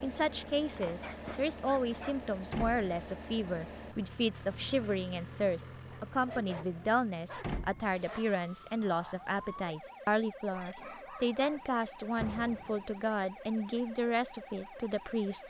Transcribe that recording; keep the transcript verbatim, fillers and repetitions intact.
In such cases, there is always symptoms more or less of fever, with fits of shivering and thirst, accompanied with dullness, a tired appearance, and loss of appetite. Barley flour. They then cast one handful to God, and gave the rest of it to the priests